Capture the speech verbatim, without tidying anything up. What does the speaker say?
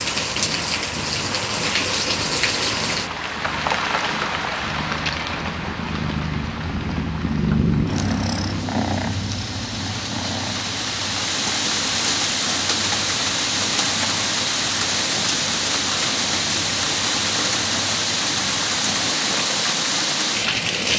(no speech)